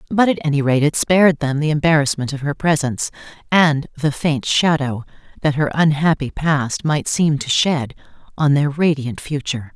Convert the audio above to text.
But at any rate it spared them the embarrassment of her presence, and the faint shadow that her unhappy past might seem to shed on their radiant future.